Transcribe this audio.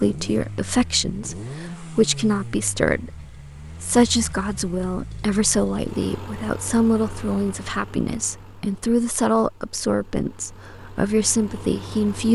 directly to your affections, which cannot be stirred. Such is God's will, ever so lightly, without some little thrillings of happiness, and through the subtle absorbance of your sympathy, he infuses